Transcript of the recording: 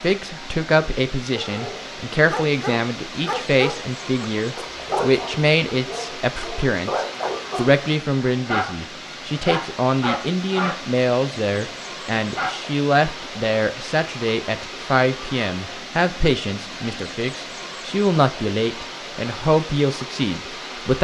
Biggs took up a position and carefully examined each face and figure which made its appearance directly from Brindisi. She takes on the Indian mails there, and she left there Saturday at 5 p.m. Have patience, Mr. Figgs. She will not be late, and hope you'll succeed.